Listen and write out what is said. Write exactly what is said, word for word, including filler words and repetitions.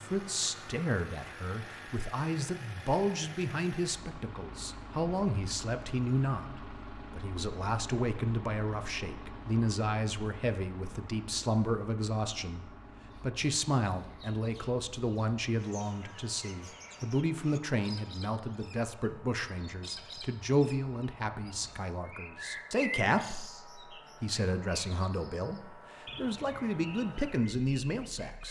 Fritz stared at her with eyes that bulged behind his spectacles. How long he slept he knew not, but he was at last awakened by a rough shake. Lena's eyes were heavy with the deep slumber of exhaustion, but she smiled and lay close to the one she had longed to see. The booty from the train had melted the desperate bushrangers to jovial and happy skylarkers. "Say, Cap," he said, addressing Hondo Bill, "there's likely to be good pickings in these mail sacks.